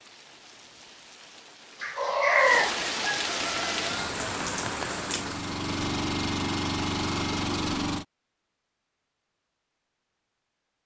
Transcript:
(no speech)